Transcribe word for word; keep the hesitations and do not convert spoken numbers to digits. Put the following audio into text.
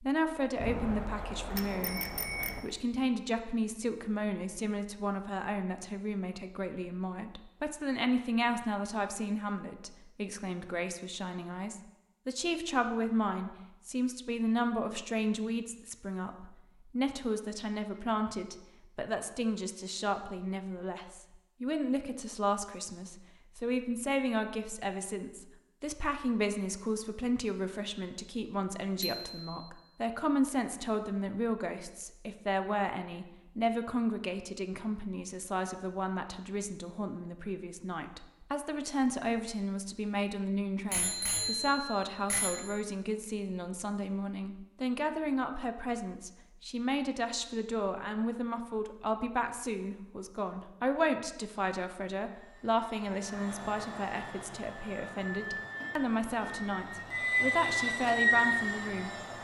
Then Alfreda opened the package from Miriam, which contained a Japanese silk kimono similar to one of her own that her roommate had greatly admired. "Better than anything else now that I've seen Hamlet," exclaimed Grace with shining eyes. "The chief trouble with mine seems to be the number of strange weeds that spring up, nettles that I never planted, but that sting just as sharply nevertheless. You wouldn't look at us last Christmas, so we've been saving our gifts ever since. This packing business calls for plenty of refreshment to keep one's energy up to the mark. Their common sense told them that real ghosts, if there were any, never congregated in companies the size of the one that had risen to haunt them the previous night." As the return to Overton was to be made on the noon train, the Southard household rose in good season on Sunday morning. Then gathering up her presents, she made a dash for the door and with a muffled "I'll be back soon" was gone. "I won't," defied Elfreda, laughing a little in spite of her efforts to appear offended. "I'll tell them myself tonight." With that she fairly ran from the room,